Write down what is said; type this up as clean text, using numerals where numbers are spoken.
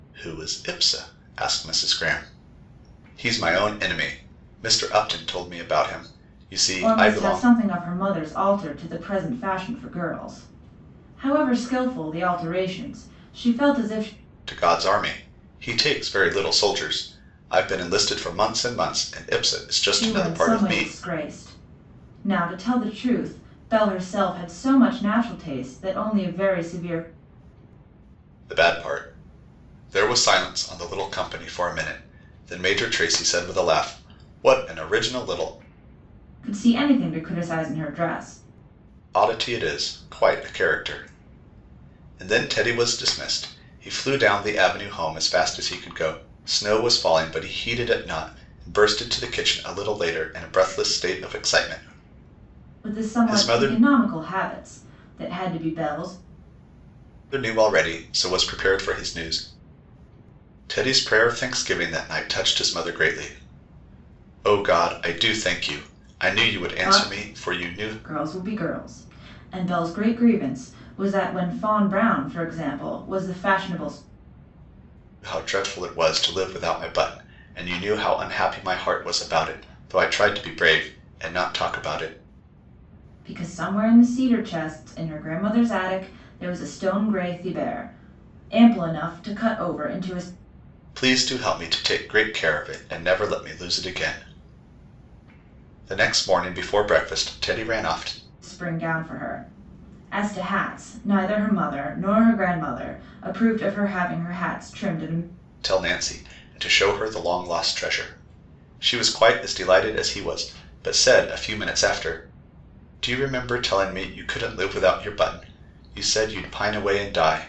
"Who is Ipsa?" asked Mrs. Graham. "He's my own enemy. Mr. Upton told me about him. You see, I belong..." Have something of her mother's altered to the present fashion for girls. However skillful the alterations, she felt as if... "To God's army. He takes very little soldiers. I've been enlisted for months and months, and Ipsa is just another part of me." Disgraced. Now, to tell the truth, Belle herself had so much natural taste that only a very severe... The bad part. There was silence on the little company for a minute. Then Major Tracy said with a laugh, "What an original little..." Could see anything to criticize in her dress. "Oddity it is. Quite a character." And then Teddy was dismissed. He flew down the avenue home as fast as he could go. Snow was falling, but he heeded it not, and burst into the kitchen a little later in a breathless state of excitement. With the somewhat economical habits that had to be Belle's. He knew already, so was prepared for his news. Teddy's prayer of thanksgiving that night touched his mother greatly. "Oh God, I do thank you. I knew you would answer me, for you knew..." Girls would be girls. And Belle's great grievance was that when Fawn Brown, for example, was the fashionable... "How dreadful it was to live without my button, and you knew how unhappy my heart was about it, though I tried to be brave and not talk about it." Because somewhere in the cedar chests in her grandmother's attic there was a stone-gray Thibert, ample enough to cut over into his... "Please do help me to take great care of it, and never let me lose it again." The next morning before breakfast, Teddy ran off to spring gown for her. As to hats, neither her mother nor her grandmother approved of her having her hats trimmed and... Tell Nancy, and to show her the long-lost treasure. She was quite as delighted as he was, but said a few minutes after, "Do you remember telling me you couldn't live without your button? You said you'd pine away and die."